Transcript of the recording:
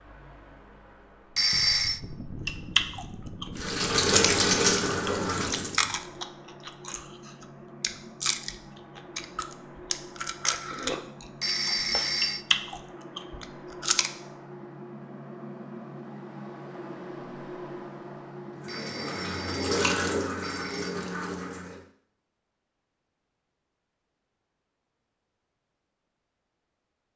(no speech)